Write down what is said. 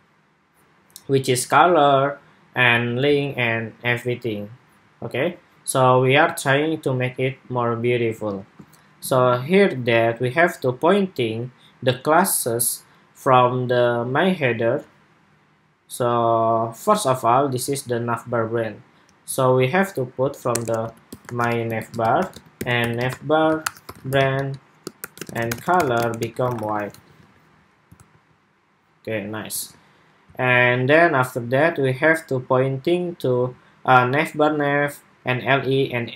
which is color and link and everything. Okay, so we are trying to make it more beautiful. So here that we have to pointing the classes from the my header. So first of all, this is the navbar brand. So we have to put from the my navbar, and navbar brand and color become white. Okay, nice. And then after that we have to pointing to navbar nav and LE and